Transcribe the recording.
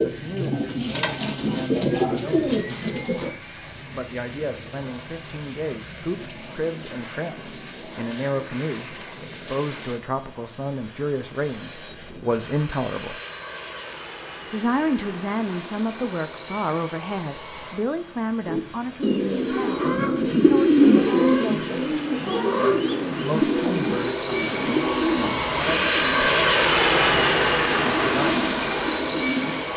But the idea of spending 15 days cooped, cribbed, and cramped in a narrow canoe, exposed to a tropical sun and furious rains, was intolerable. Desiring to examine some of the work far overhead, Billy clambered up on a convenient pedestal in order to look closer. Most hummingbirds